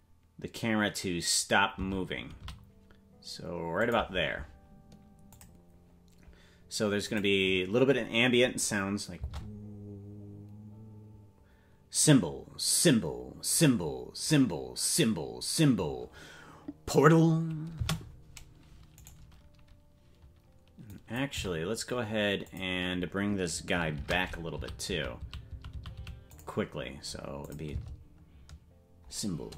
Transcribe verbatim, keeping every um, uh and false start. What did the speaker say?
the camera to stop moving. So right about there. So there's going to be a little bit of ambient sounds like symbol, symbol, symbol, symbol, symbol, symbol, portal. Actually, let's go ahead and bring this guy back a little bit too. Quickly. So it'd be symbol,